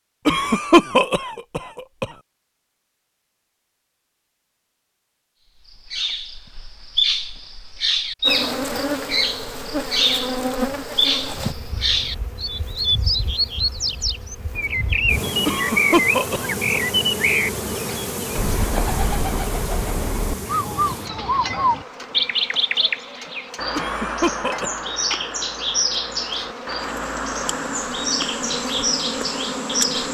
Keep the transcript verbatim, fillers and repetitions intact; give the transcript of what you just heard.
(no speech)